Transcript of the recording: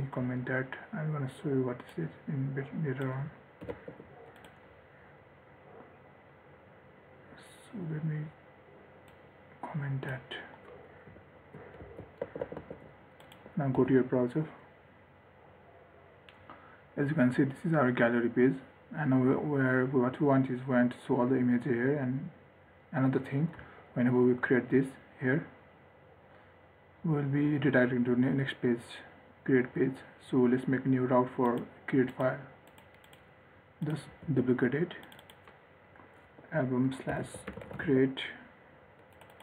comment that. I'm going to show you what is it in bit later on. So let me comment that. Now go to your browser. As you can see, this is our gallery page, and what we want is we want to show all the images here. And another thing, whenever we create this here, we will be redirecting to the next page, create page. So let's make a new route for create file. Just duplicate it, album/create